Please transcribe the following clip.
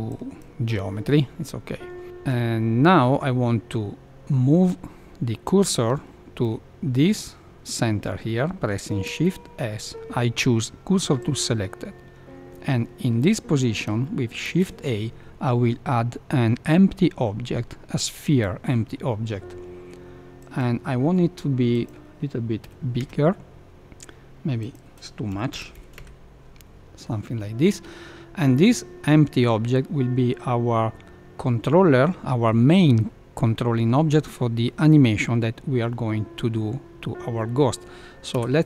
geometry. It's okay. And now I want to move the cursor to this center here, pressing Shift S. I choose cursor to selected, and in this position with Shift A I will add an empty object, a sphere empty object, and I want it to be a little bit bigger. Maybe it's too much, something like this. And this empty object will be our controller, our main controlling object for the animation that we are going to do to our ghost. So let's